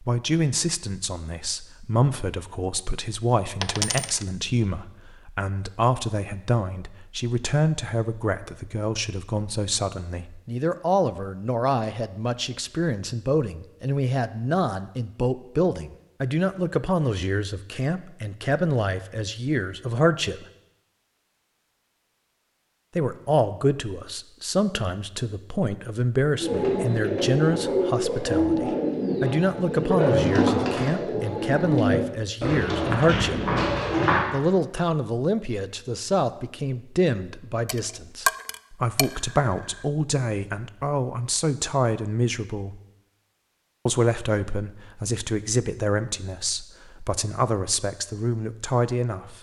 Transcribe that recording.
By due insistence on this, Mumford of course put his wife into an excellent humour, and after they had dined, she returned to her regret that the girl should have gone so suddenly. Neither Oliver nor I had much experience in boating, and we had none in boat building. I do not look upon those years of camp and cabin life as years of hardship. They were all good to us, sometimes to the point of embarrassment in their generous hospitality. I do not look upon those years of camp and cabin life as years of hardship. The little town of Olympia to the south became dimmed by distance. I've walked about all day and I'm so tired and miserable. Doors were left open as if to exhibit their emptiness, but in other respects the room looked tidy enough.